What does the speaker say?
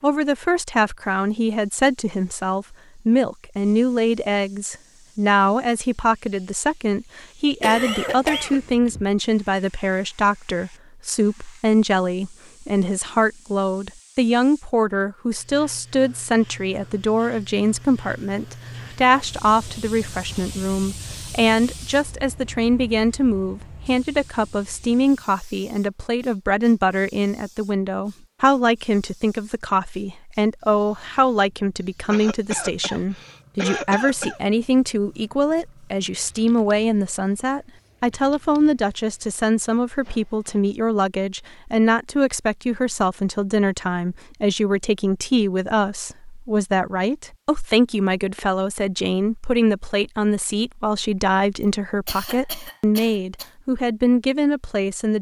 Over the first half-crown he had said to himself, "Milk and new-laid eggs." Now, as he pocketed the second, he added the other 2 things mentioned by the parish doctor, soup and jelly, and his heart glowed. The young porter, who still stood sentry at the door of Jane's compartment, dashed off to the refreshment room, and, just as the train began to move, handed a cup of steaming coffee and a plate of bread and butter in at the window. How like him to think of the coffee, and oh, how like him to be coming to the station. Did you ever see anything to equal it, as you steam away in the sunset? I telephoned the Duchess to send some of her people to meet your luggage, and not to expect you herself until dinner time, as you were taking tea with us. Was that right? Oh, thank you, my good fellow, said Jane, putting the plate on the seat while she dived into her pocket. The maid, who had been given a place in the